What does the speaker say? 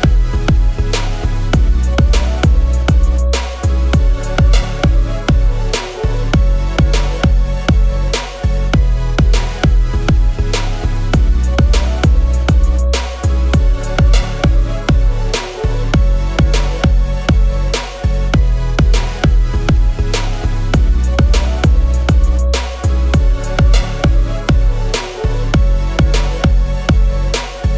(no speech)